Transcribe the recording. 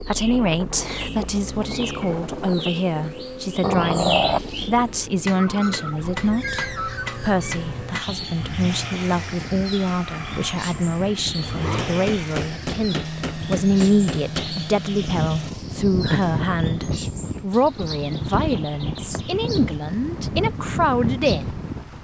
"At any rate, that is what it is called over here," she said dryly. "That is your intention, is it not? Percy, the husband whom she loved with all the ardour which her admiration for his bravery had kindled, was in immediate, deadly peril through her hand." "Robbery and violence? In England? In a crowded inn?"